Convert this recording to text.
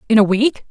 In a week?